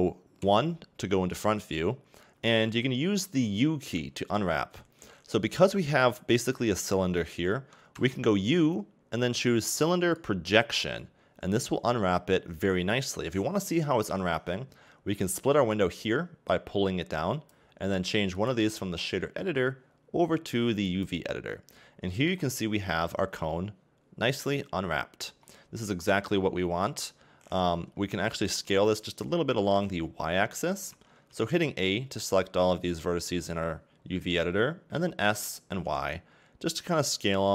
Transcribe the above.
1 to go into front view, and you're going to use the U key to unwrap. So because we have basically a cylinder here, we can go U and then choose cylinder projection, and this will unwrap it very nicely. If you want to see how it's unwrapping, we can split our window here by pulling it down and then change one of these from the shader editor over to the UV editor. And here you can see we have our cone nicely unwrapped. This is exactly what we want. We can actually scale this just a little bit along the y-axis. So hitting A to select all of these vertices in our UV editor, and then S and Y just to kind of scale them